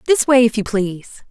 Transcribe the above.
This way, if you please.